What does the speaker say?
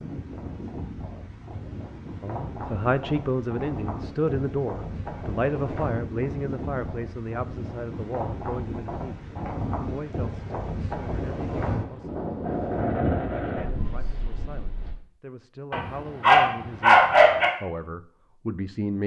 The high cheekbones of an Indian stood in the door, the light of a fire blazing in the fireplace on the opposite side of the wall, throwing him into heat. The boy felt stiff and rifles were silent. There was still a hollow roar in his ears, however, would be seen